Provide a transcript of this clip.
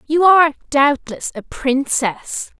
You are doubtless a princess.